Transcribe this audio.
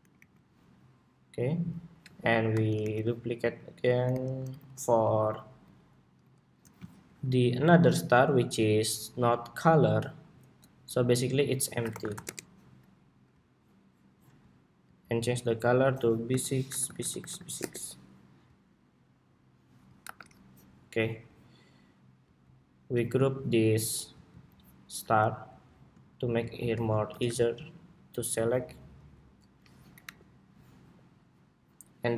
Okay, and we duplicate again for the another star which is not color, so basically it's empty, and change the color to B6, B6, B6. Okay, we group this star to make it more easier to select, and